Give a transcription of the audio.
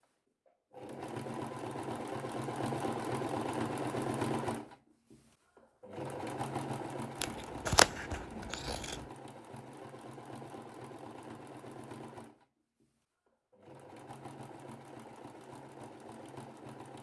(no speech)